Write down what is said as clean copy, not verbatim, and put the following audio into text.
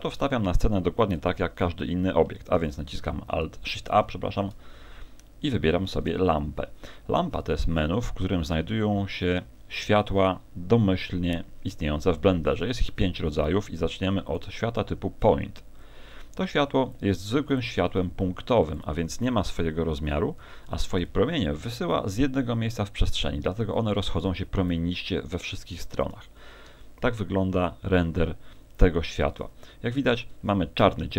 to wstawiam na scenę dokładnie tak jak każdy inny obiekt, a więc naciskam Alt-Shift-A, i wybieram sobie lampę. Lampa to jest menu, w którym znajdują się światła domyślnie istniejące w Blenderze. Jest ich 5 rodzajów i zaczniemy od światła typu Point. To światło jest zwykłym światłem punktowym, a więc nie ma swojego rozmiaru, a swoje promienie wysyła z jednego miejsca w przestrzeni, dlatego one rozchodzą się promieniście we wszystkich stronach. Tak wygląda render tego światła. Jak widać, mamy czarny cień.